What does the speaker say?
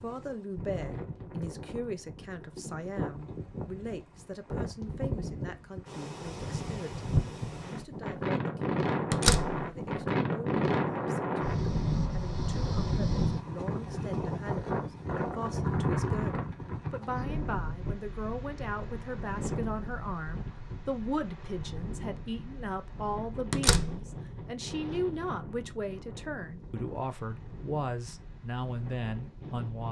Father Loubet, in his curious account of Siam, relates that a person famous in that country named Dexterity used to divert the kingdom by the extraordinary lamps he took, having 2 umbrellas with long slender handles fastened to his girdle. But by and by, when the girl went out with her basket on her arm, the wood pigeons had eaten up all the beams, and she knew not which way to turn. Who offered was, now and then, unwise.